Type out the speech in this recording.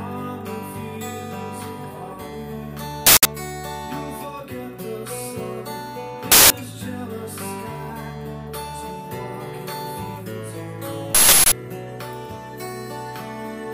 (no speech)